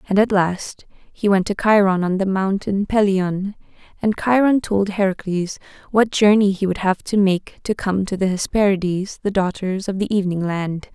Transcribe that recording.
And at last he went to Chiron on the mountain Pelion, and Chiron told Heracles what journey he would have to make to come to the Hesperides, the daughters of the evening land.